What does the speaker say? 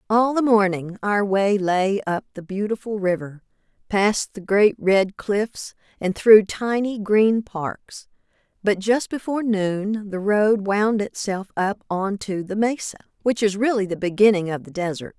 All the morning our way lay up the beautiful river, past the great red cliffs and through tiny green parks. But just before noon, the road wound itself up onto the mesa, which is really the beginning of the desert.